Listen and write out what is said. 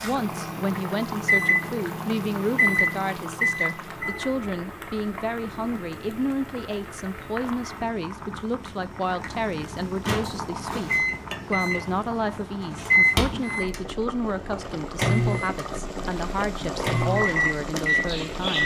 Once, when he went in search of food, leaving Reuben to guard his sister, the children, being very hungry, ignorantly ate some poisonous berries which looked like wild cherries and were deliciously sweet. Guam was not a life of ease. Unfortunately, the children were accustomed to simple habits and the hardships that all endured in those early times.